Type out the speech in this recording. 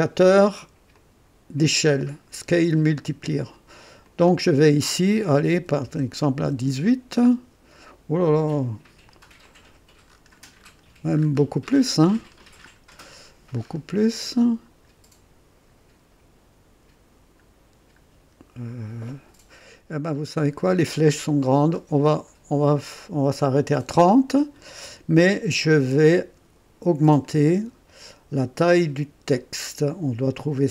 Indicateur d'échelle, Scale Multiplier. Donc je vais ici aller par exemple à 18. Oh là là, même beaucoup plus, hein. Beaucoup plus. Eh ben, vous savez quoi, les flèches sont grandes, on va s'arrêter à 30, mais je vais augmenter la taille du texte. On doit trouver